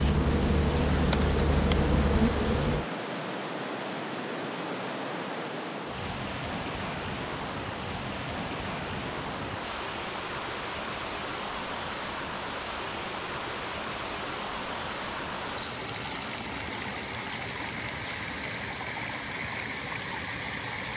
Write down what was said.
(no speech)